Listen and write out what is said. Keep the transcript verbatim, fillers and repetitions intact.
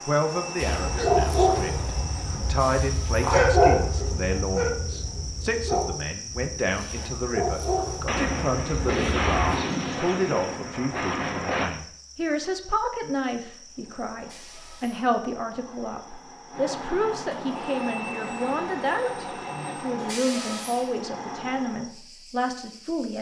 Twelve of the Arabs are now stripped and tied in flaking skins to their loins. Six of the men went down into the river, got in front of the little raft, pulled it off a few feet from the bank. "Here's his pocket knife," he cried, and held the article up. "This proves that he came in here beyond a doubt." Through the rooms and hallways of the tenement lasted fully